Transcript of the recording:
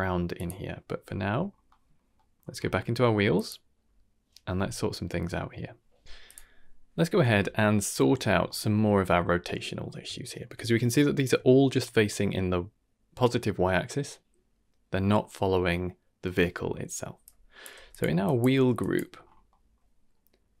around in here. But for now, let's go back into our wheels and let's sort some things out here. Let's go ahead and sort out some more of our rotational issues here, because we can see that these are all just facing in the positive y-axis. They're not following the vehicle itself. So in our wheel group,